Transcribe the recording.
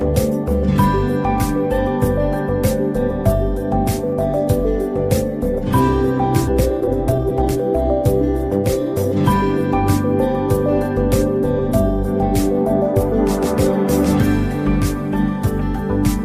(no speech)